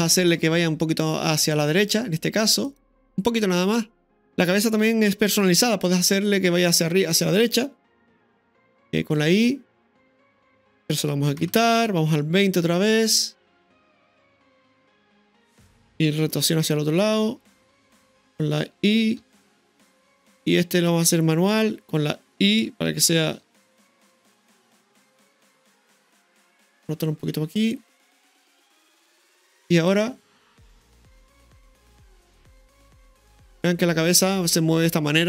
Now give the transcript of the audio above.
hacerle que vaya un poquito hacia la derecha, en este caso. Un poquito nada más. La cabeza también es personalizada. Puedes hacerle que vaya hacia arriba, hacia la derecha. Con la I. Eso lo vamos a quitar. Vamos al 20 otra vez. Y rotación hacia el otro lado. Con la I. Y este lo vamos a hacer manual. Con la I para que sea... Rotar un poquito aquí. Y ahora... Vean que la cabeza se mueve de esta manera.